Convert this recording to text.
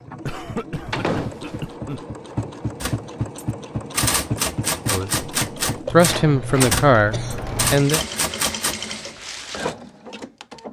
Thrust him from the car, and